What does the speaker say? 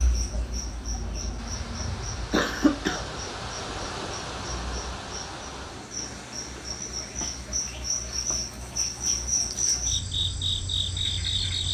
(no speech)